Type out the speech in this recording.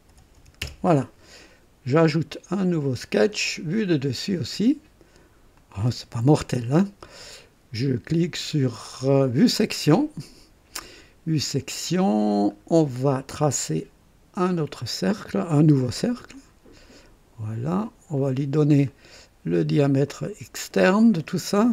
Voilà. J'ajoute un nouveau sketch, vue de dessus aussi. Oh, c'est pas mortel, hein. Je clique sur vue section. Vue section, on va tracer un autre cercle, un nouveau cercle. Voilà, on va lui donner le diamètre externe de tout ça.